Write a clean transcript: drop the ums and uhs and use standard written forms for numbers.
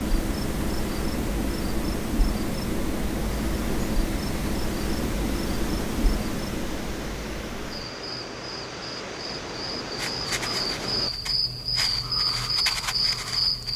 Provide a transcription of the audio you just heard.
(no speech)